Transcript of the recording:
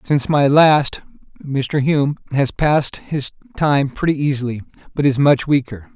Since my last, Mr. Hume has passed his time pretty easily, but is much weaker.